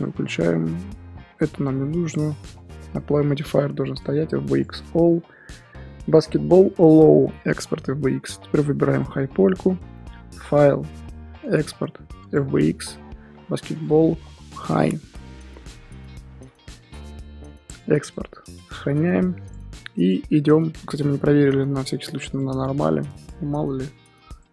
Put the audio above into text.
Выключаем. Это нам не нужно. Apply modifier должен стоять. FBX All. Basketball Allow. Экспорт FBX. Теперь выбираем high-польку. Файл. Экспорт FBX. Basketball High. Экспорт. Сохраняем. И идем. Кстати, мы не проверили на всякий случай на нормале. Мало ли.